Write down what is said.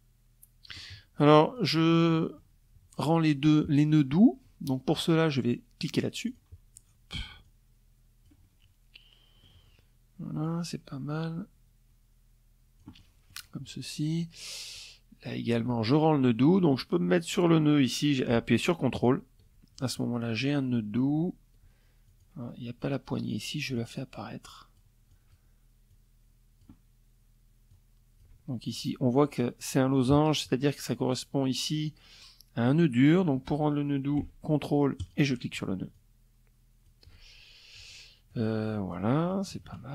Alors, je rends les nœuds doux. Donc pour cela, je vais cliquer là-dessus. Voilà, c'est pas mal. Comme ceci. Là également, je rends le nœud doux. Donc je peux me mettre sur le nœud ici, j'ai appuyé sur CTRL. À ce moment-là, j'ai un nœud doux. Il n'y a pas la poignée ici, je la fais apparaître. Donc ici, on voit que c'est un losange, c'est-à-dire que ça correspond ici à un nœud dur. Donc pour rendre le nœud doux, CTRL et je clique sur le nœud. Voilà, c'est pas mal.